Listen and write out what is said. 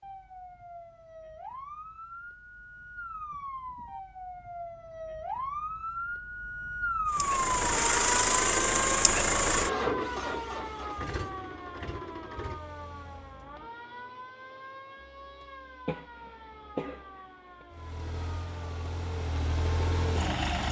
(no speech)